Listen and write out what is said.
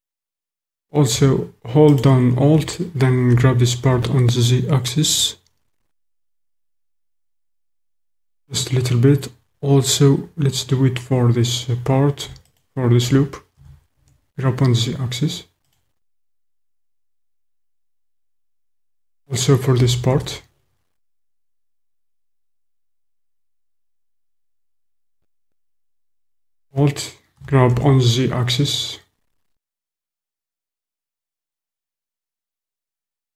Also hold down Alt, then grab this part on the Z-axis. Just a little bit. Also, let's do it for this part, for this loop. Grab on the Z-axis. Also for this part. Alt, grab on the Z-axis.